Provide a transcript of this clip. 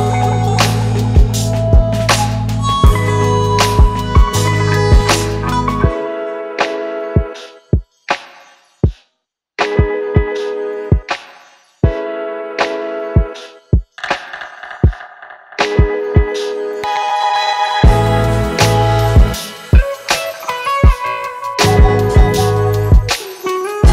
(no speech)